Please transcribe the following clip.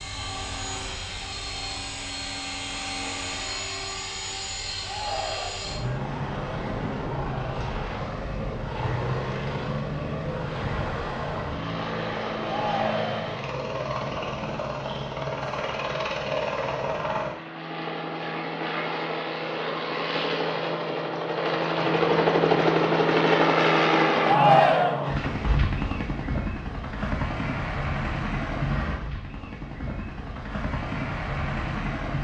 (no speech)